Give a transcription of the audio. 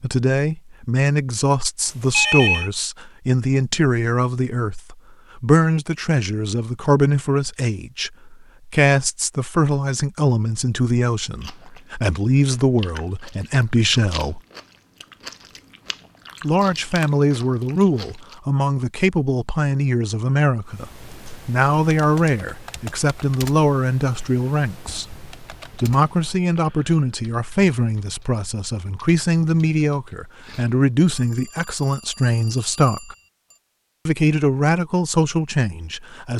Today, man exhausts the stores in the interior of the earth, burns the treasures of the Carboniferous age, casts the fertilizing elements into the ocean, and leaves the world an empty shell. Large families were the rule among the capable pioneers of America. Now they are rare, except in the lower industrial ranks. Democracy and opportunity are favoring this process of increasing the mediocre and reducing the excellent strains of stock. Advocated a radical social change as